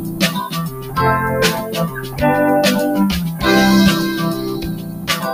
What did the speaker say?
(no speech)